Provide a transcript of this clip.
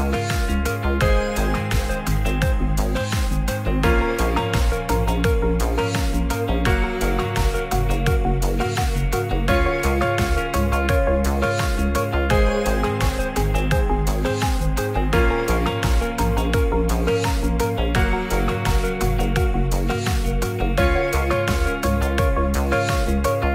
(no speech)